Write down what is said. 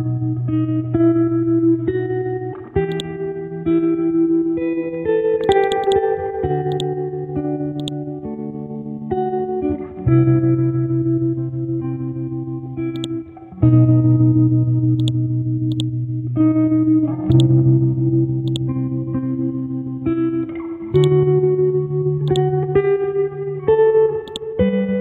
(no speech)